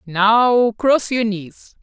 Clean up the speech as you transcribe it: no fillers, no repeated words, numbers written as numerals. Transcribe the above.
Now cross your knees.